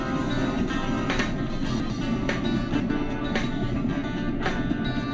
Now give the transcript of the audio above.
(no speech)